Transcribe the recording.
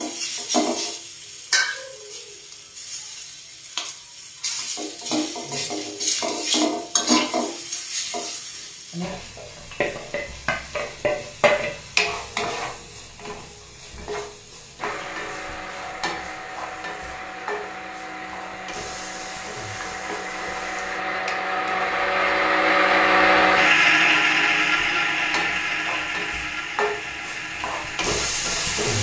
(no speech)